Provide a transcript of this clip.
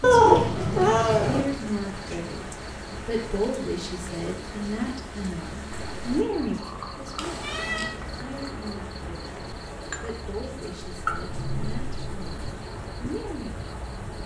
Here's Mark 8. But boldly she said, Not enough. Mary. But boldly she said, Not enough. Mary.